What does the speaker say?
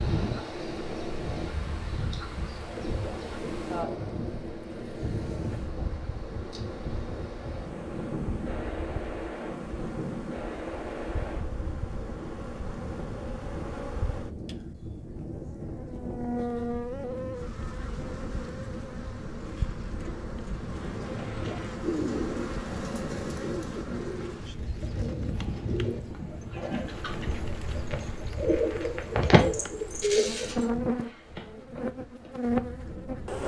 (no speech)